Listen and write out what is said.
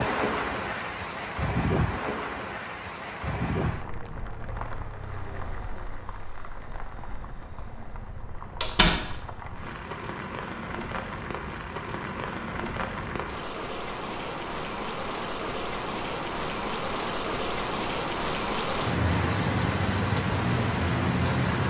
(no speech)